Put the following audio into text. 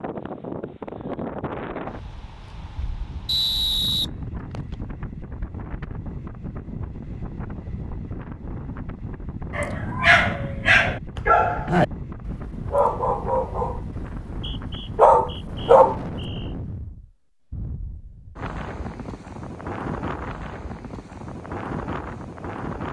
(no speech)